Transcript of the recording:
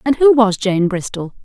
And who was Jane Bristol?